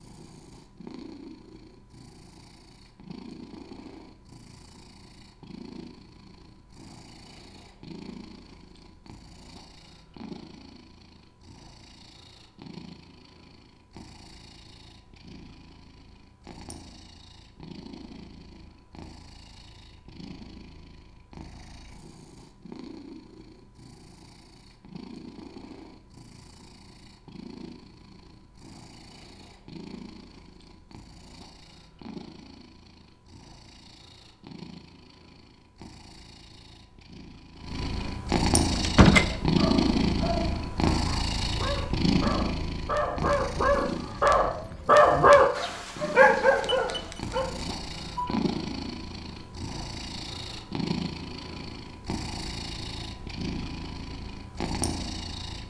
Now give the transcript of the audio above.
(no speech)